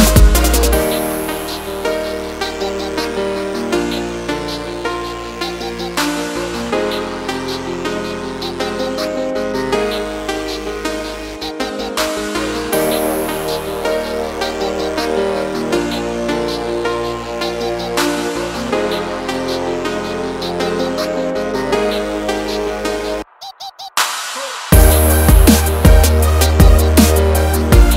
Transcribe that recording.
(no speech)